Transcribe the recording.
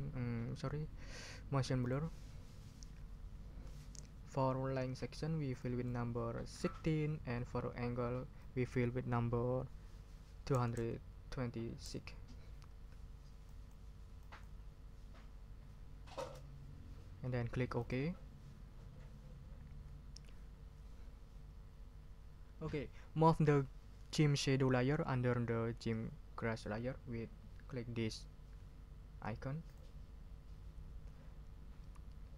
motion blur. For line section we fill with number 16, and for angle we fill with number 226. And then click OK. Okay, move the Gem shadow layer under the Gem grass layer with click this icon.